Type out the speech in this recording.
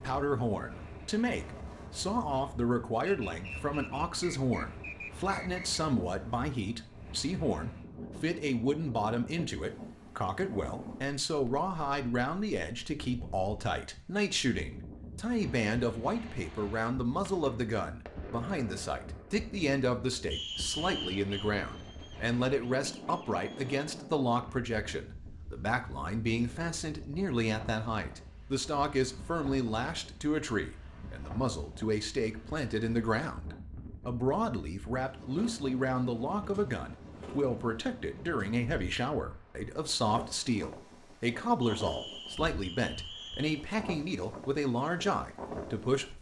Powder horn. To make, saw off the required length from an ox's horn. Flatten it somewhat by heat, see horn, fit a wooden bottom into it, cock it well, and sew rawhide round the edge to keep all tight. Night shooting. Tie a band of white paper round the muzzle of the gun, behind the sight. Stick the end of the stake slightly in the ground, and let it rest upright against the lock projection, the back line being fastened nearly at that height. The stock is firmly lashed to a tree, and the muzzle to a stake planted in the ground. A broadleaf wrapped loosely round the lock of a gun will protect it during a heavy shower. Made of soft steel, a cobbler's awl, slightly bent, and a packing needle with a large eye to push